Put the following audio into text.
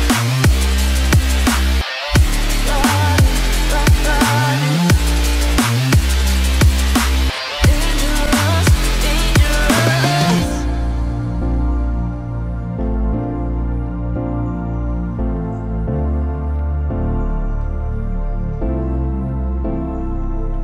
(no speech)